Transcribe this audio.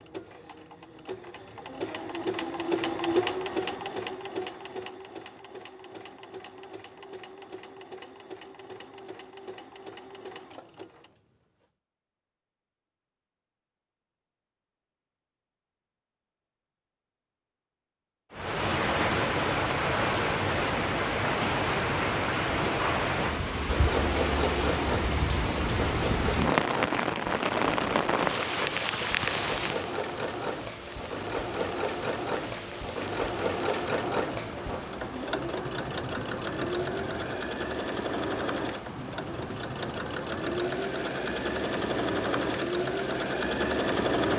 (no speech)